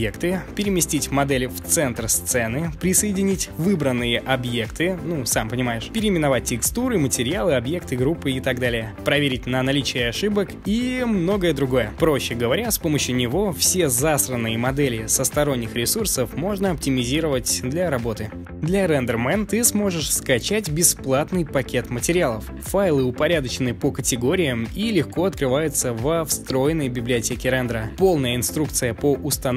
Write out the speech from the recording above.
объекты, переместить модели в центр сцены, присоединить выбранные объекты, сам понимаешь, переименовать текстуры, материалы, объекты, группы и так далее, проверить на наличие ошибок и многое другое. Проще говоря, с помощью него все засранные модели со сторонних ресурсов можно оптимизировать для работы. Для RenderMan ты сможешь скачать бесплатный пакет материалов. Файлы упорядочены по категориям и легко открываются во встроенной библиотеке рендера. Полная инструкция по установке